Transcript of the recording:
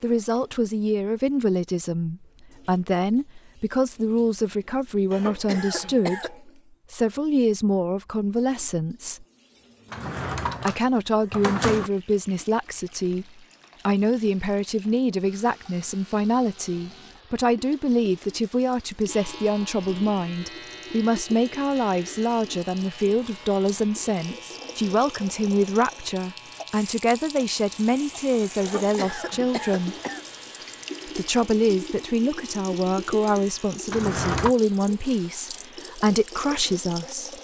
The result was a year of invalidism, and then, because the rules of recovery were not understood, several years more of convalescence. I cannot argue in favour of business laxity. I know the imperative need of exactness and finality, but I do believe that if we are to possess the untroubled mind, we must make our lives larger than the field of dollars and cents. She welcomed him with rapture, and together they shed many tears over their lost children. The trouble is that we look at our work or our responsibility all in one piece, and it crushes us.